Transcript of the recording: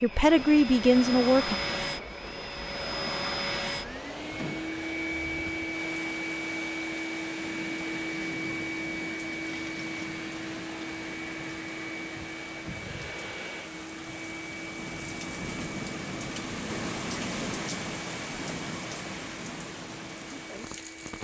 Your pedigree begins in a workhouse.